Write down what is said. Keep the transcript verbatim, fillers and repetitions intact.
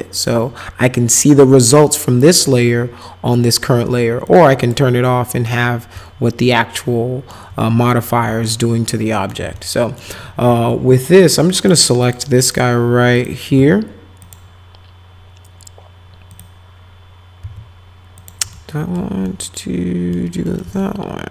So I can see the results from this layer on this current layer, or I can turn it off and have what the actual uh, modifier is doing to the object. So uh, with this, I'm just going to select this guy right here. I want to do that one.